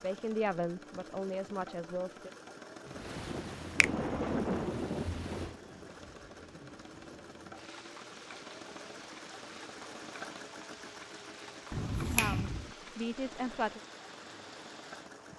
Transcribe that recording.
Bake in the oven, but only as much as will fit. Beat it and flatten.